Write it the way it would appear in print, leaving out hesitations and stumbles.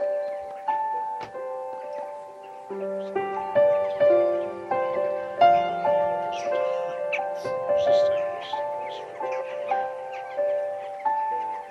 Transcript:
(no speech)